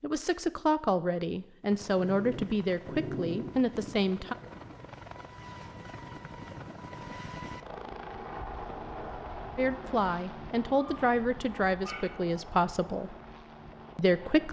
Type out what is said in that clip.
It was 6 o'clock already, and so in order to be there quickly and at the same time, I hired Fly and told the driver to drive as quickly as possible. There quickly.